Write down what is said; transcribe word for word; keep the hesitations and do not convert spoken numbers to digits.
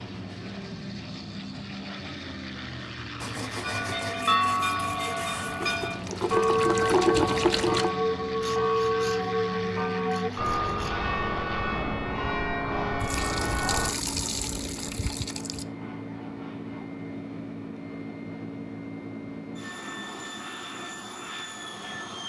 (no speech)